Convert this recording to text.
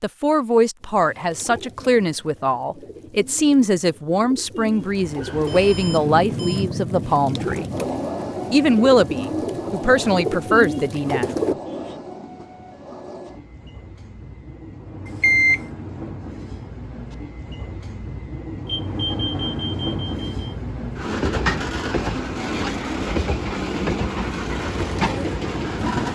The four-voiced part has such a clearness withal. It seems as if warm spring breezes were waving the lithe leaves of the palm tree. Even Willoughby, who personally prefers the D natural.